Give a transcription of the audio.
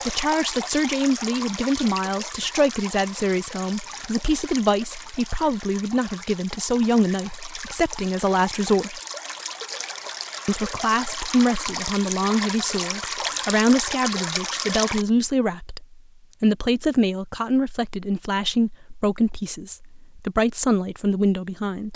The charge that Sir James Lee had given to Myles to strike at his adversary's helm was a piece of advice he probably would not have given to so young a knight, excepting as a last resort. Hands were clasped and rested upon the long heavy sword, around the scabbard of which the belt was loosely wrapped, and the plates of mail caught and reflected in flashing, broken pieces, the bright sunlight from the window behind.